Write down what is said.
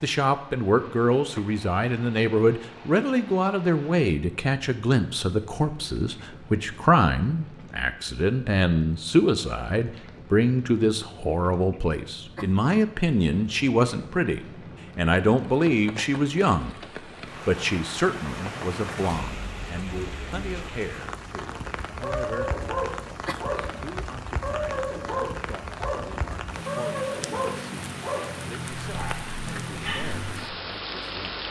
The shop and work girls who reside in the neighborhood readily go out of their way to catch a glimpse of the corpses which crime, accident, and suicide bring to this horrible place. In my opinion, she wasn't pretty, and I don't believe she was young, but she certainly was a blonde and with plenty of hair, too. However,